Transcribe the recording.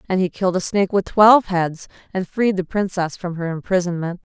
And he killed a snake with 12 heads and freed the princess from her imprisonment.